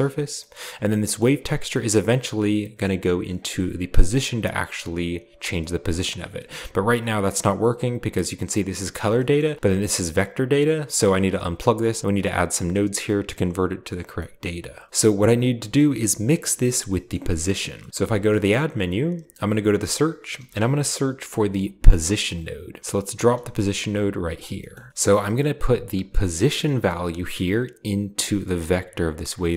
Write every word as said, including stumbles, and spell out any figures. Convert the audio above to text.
surface. And then this wave texture is eventually going to go into the position to actually change the position of it. But right now that's not working because you can see this is color data, but then this is vector data. So I need to unplug this. We need to add some nodes here to convert it to the correct data. So what I need to do is mix this with the position. So if I go to the add menu, I'm going to go to the search and I'm going to search for the position node. So let's drop the position node right here. So I'm going to put the position value here into the vector of this wave